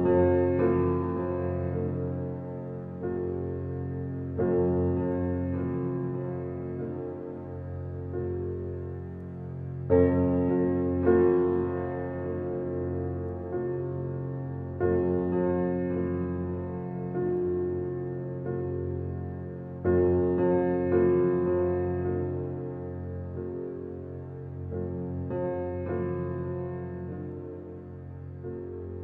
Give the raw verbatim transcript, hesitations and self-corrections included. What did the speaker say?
(no speech)